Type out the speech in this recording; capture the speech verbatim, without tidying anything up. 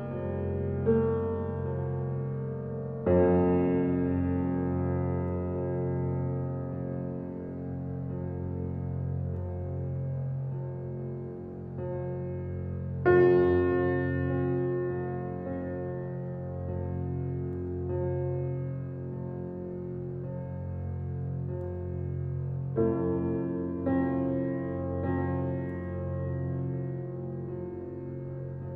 (no speech)